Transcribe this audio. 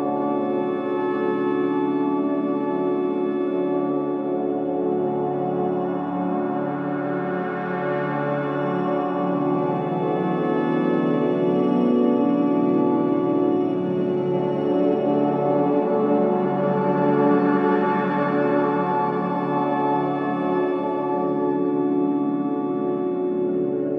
(no speech)